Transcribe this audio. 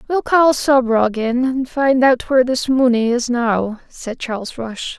"We'll call Sobrog in and find out where this Mooney is now," said Charles Rush.